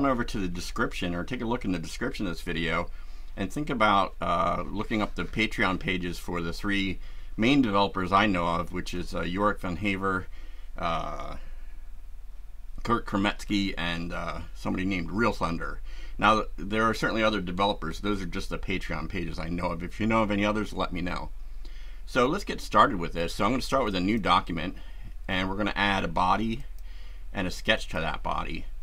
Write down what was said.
over to the description, or take a look in the description of this video, and think about looking up the Patreon pages for the 3 main developers I know of, which is Jorik van Haver, Kurt Kremetsky, and somebody named Real Thunder. Now, there are certainly other developers. Those are just the Patreon pages I know of. If you know of any others, let me know. So let's get started with this. So I'm going to start with a new document, and we're going to add a body and a sketch to that body.